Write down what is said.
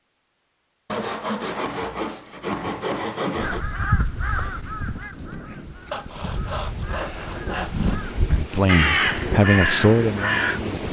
Flame, having a sword in one hand